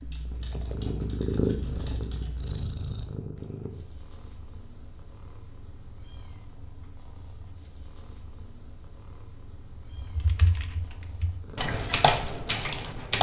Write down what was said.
(no speech)